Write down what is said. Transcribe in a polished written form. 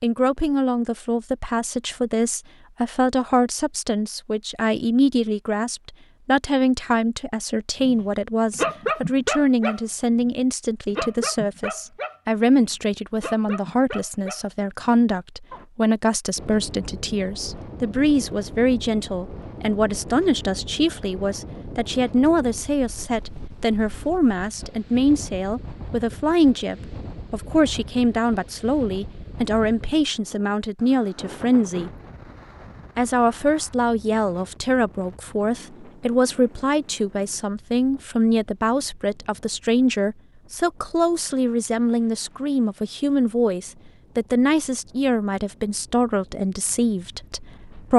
In groping along the floor of the passage for this, I felt a hard substance, which I immediately grasped, not having time to ascertain what it was, but returning and descending instantly to the surface. I remonstrated with them on the heartlessness of their conduct, when Augustus burst into tears. The breeze was very gentle, and what astonished us chiefly was that she had no other sails set than her foremast and mainsail with a flying jib. Of course she came down but slowly, and our impatience amounted nearly to frenzy. As our first loud yell of terror broke forth, it was replied to by something from near the bowsprit of the stranger, so closely resembling the scream of a human voice that the nicest ear might have been startled and deceived.